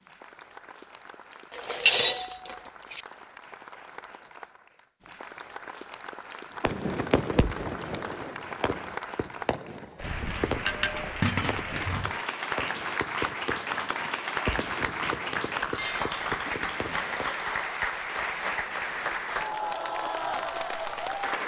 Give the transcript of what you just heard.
(no speech)